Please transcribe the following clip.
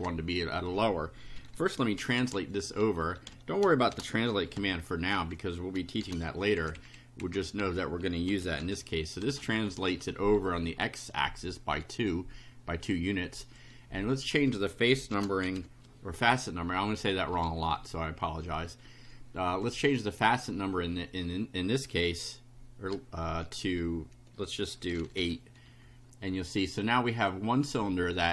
wanted to be at a lower. First, let me translate this over. Don't worry about the translate command for now because we'll be teaching that later. We'll just know that we're going to use that in this case. So this translates it over on the x-axis by 2 units. And let's change the face numbering or facet number. I'm going to say that wrong a lot, so I apologize. Let's change the facet number in this case to, let's just do 8. And you'll see, so now we have one cylinder that